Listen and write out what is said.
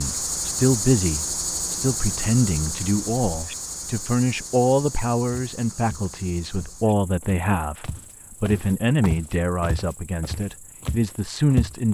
Still busy, still pretending to do all, to furnish all the powers and faculties with all that they have. But if an enemy dare rise up against it, it is the soonest